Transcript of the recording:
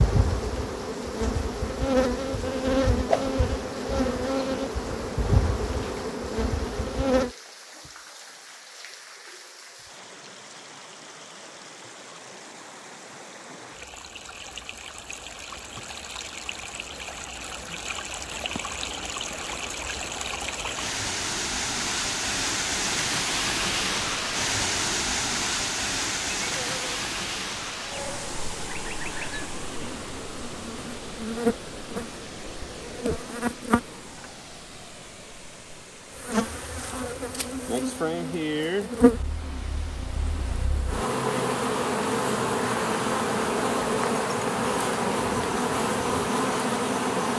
Next frame here.